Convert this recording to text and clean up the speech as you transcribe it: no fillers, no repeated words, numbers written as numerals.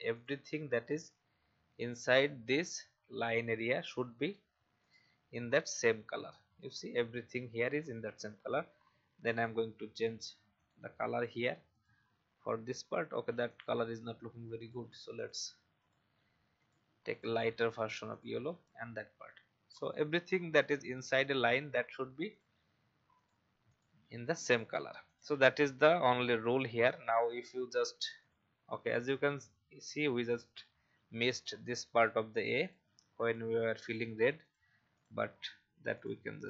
everything that is inside this line area should be in that same color. You see, everything here is in that same color. Then I'm going to change the color here for this part. Okay, that color is not looking very good, so let's take a lighter version of yellow and that part. So everything that is inside a line, that should be in the same color. So that is the only rule here. Now if you just, okay, as you can see, we just missed this part of the A when we were filling red, but that we can just